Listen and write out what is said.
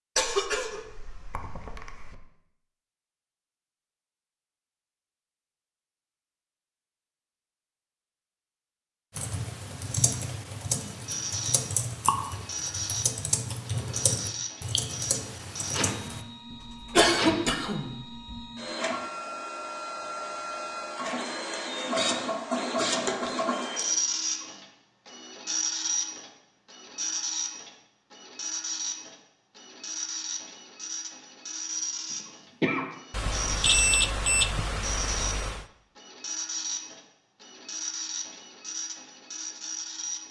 (no speech)